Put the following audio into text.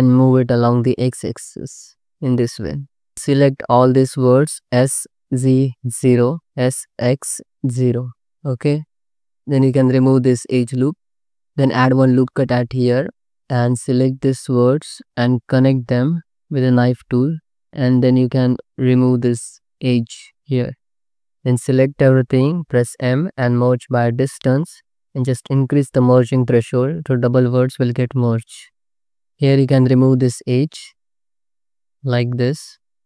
and move it along the x-axis in this way. Select all these words SZ0, SX0. Okay, then you can remove this each loop, then add one loop cut at here and select these words and connect them with a knife tool, and then you can remove this edge here. Then select everything, press M and merge by distance, and just increase the merging threshold so double words will get merged. Here you can remove this edge like this.